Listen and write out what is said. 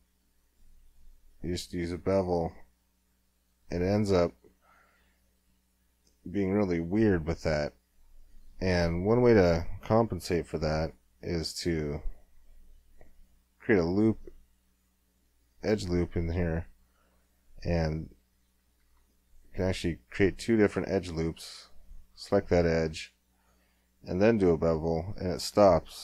You just use a bevel. It ends up being really weird with that. And one way to compensate for that is to create a loop, edge loop in here, and you can actually create two different edge loops, select that edge, and then do a bevel, and it stops.